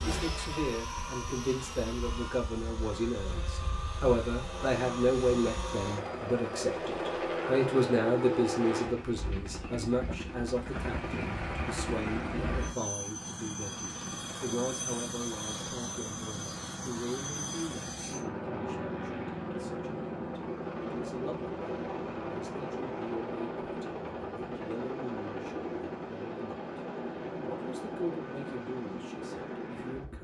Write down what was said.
to hear and convince them that the governor was in earnest. However, they had no way left them but accept it, and it was now the business of the prisoners, as much as of the captain, to persuade the other 5 to do their duty. It was, however, a large party on board, who really knew less than the Commissioner should such a moment. It was a lovely weather, as they drew near the equator, and the yellow moon shone all the night. What was the good of making rules, she said, if you